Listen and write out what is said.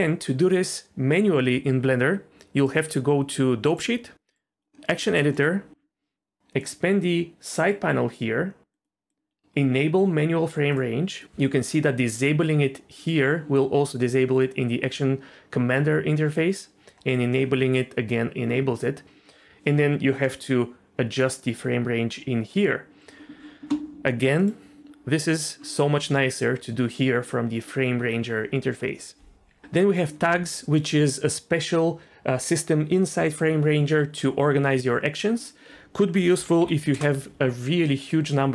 And to do this manually in Blender, you'll have to go to Dope Sheet, Action Editor, expand the side panel here, enable manual frame range. You can see that disabling it here will also disable it in the Action Commander interface, and enabling it again enables it. And then you have to adjust the frame range in here. Again, this is so much nicer to do here from the Frame Ranger interface. Then we have tags, which is a special system inside Frame Ranger to organize your actions. Could be useful if you have a really huge number